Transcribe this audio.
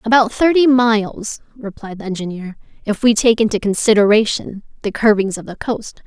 "About 30 miles, replied the engineer, "if we take into consideration the curvings of the coast.